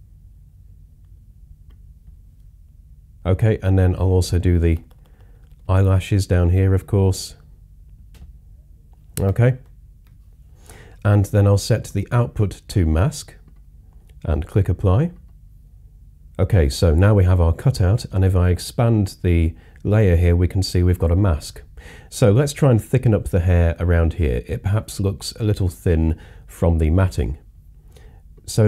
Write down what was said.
Okay, and then I'll also do the eyelashes down here, of course. Okay, and then I'll set the output to mask and click apply. Okay, so now we have our cutout, and if I expand the layer here, we can see we've got a mask. So let's try and thicken up the hair around here. It perhaps looks a little thin from the matting. So